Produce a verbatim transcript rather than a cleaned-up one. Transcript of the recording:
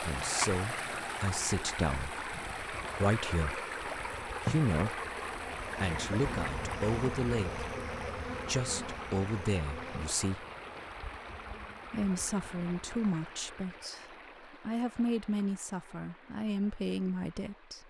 And so I sit down, right here, you know, and look out over the lake. Just over there, you see. I am suffering too much, but I have made many suffer. I am paying my debt.